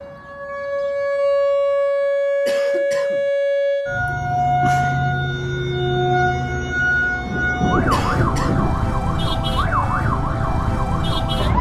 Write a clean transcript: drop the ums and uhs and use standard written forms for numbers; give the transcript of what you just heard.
(no speech)